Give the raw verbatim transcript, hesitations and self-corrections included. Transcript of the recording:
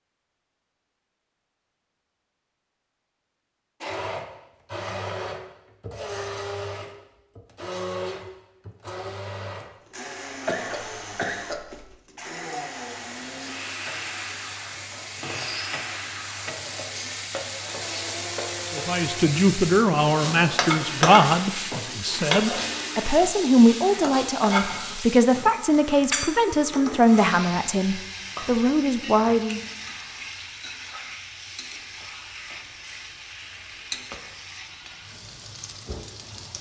To Jupiter, our master's god, he said. A person whom we all delight to honour, because the facts in the case prevent us from throwing the hammer at him. The road is wide.